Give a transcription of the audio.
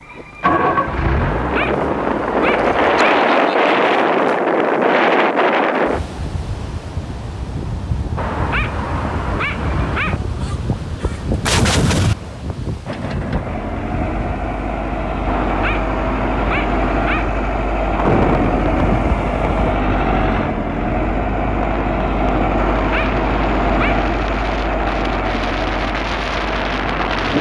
(no speech)